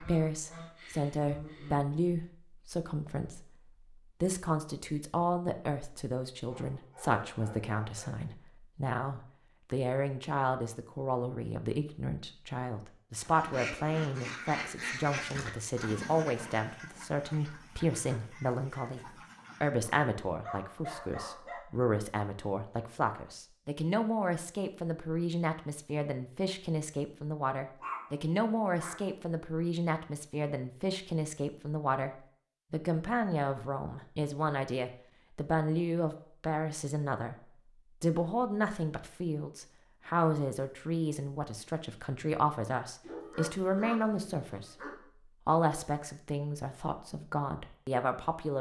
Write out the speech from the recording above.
Paris, center, banlieue, circumference. This constitutes all the earth to those children. Such was the countersign. Now, the erring child is the corollary of the ignorant child. The spot where a plane effects its junction with the city is always stamped with a certain piercing melancholy. Urbis amator, like fuscus. Ruris amator, like flaccus. They can no more escape from the Parisian atmosphere than fish can escape from the water. They can no more escape from the Parisian atmosphere than fish can escape from the water. The Campagna of Rome is one idea. The banlieue of Paris is another. To behold nothing but fields, houses, or trees in what a stretch of country offers us, is to remain on the surface. All aspects of things are thoughts of God. We have our popular